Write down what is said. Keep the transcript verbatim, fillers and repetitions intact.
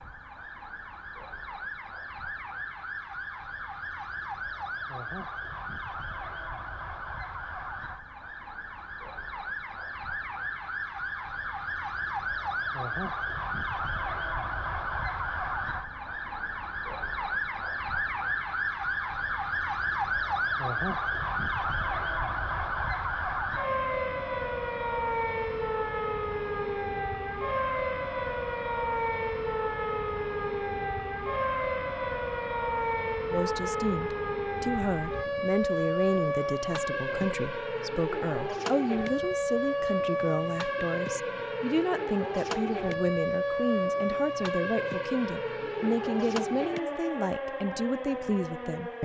Uh-huh. Uh-huh. Uh-huh. Most esteemed. To her, mentally arraigning the detestable country, spoke Earl. "Oh, you little silly country girl," laughed Doris. "You do not think that beautiful women are queens and hearts are their rightful kingdom, and they can get as many as they like and do what they please with them.